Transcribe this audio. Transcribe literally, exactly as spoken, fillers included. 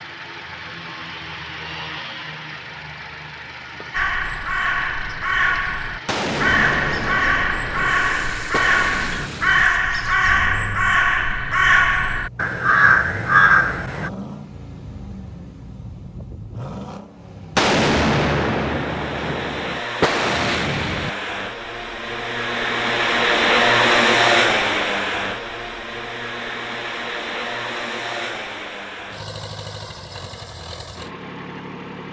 (no speech)